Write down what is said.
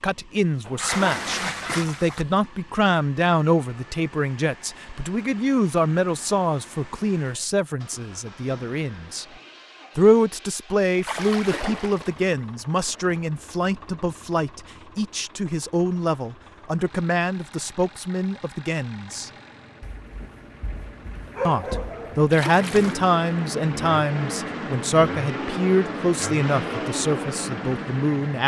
cut-ins were smashed so that they could not be crammed down over the tapering jets, but we could use our metal saws for cleaner severances at the other ends. Through its display flew the people of the Gens, mustering in flight above flight, each to his own level, under command of the spokesman of the Gens. Though there had been times and times when Sarka had peered closely enough at the surface of both the moon